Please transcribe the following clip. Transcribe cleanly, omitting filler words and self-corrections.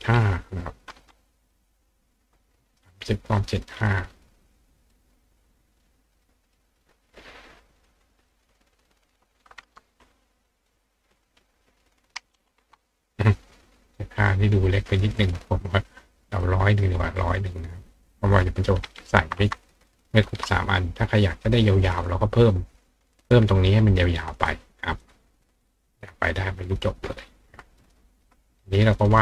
5นะครับ30.75ที่ดูเล็กไปนิดนึงผมว่าเรา100ดีกว่า100นะครับเพราะว่าจะเป็นโจทย์ใส่ไม่ครบ3อันถ้าใครอยากจะได้ยาวๆเราก็เพิ่มตรงนี้ให้มันยาวๆไปครับอยากไปได้ไม่รู้จบเลยนี้เราก็ว่า